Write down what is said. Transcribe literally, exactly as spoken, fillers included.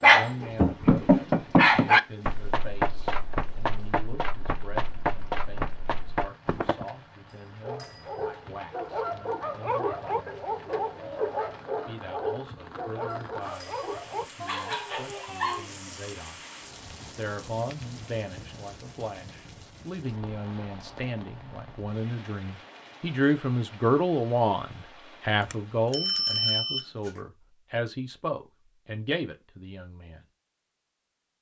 long narrow throat, as if in her face, and when he looked his breath became faint, and his heart grew soft within him like wax, and he began to call, "Be thou also further revived." But she did not question again Zadok. Thereupon he vanished like a flash, leaving the young man standing like one in a dream. He drew from his girdle a wand, half of gold and half of silver, as he spoke, and gave it to the young man.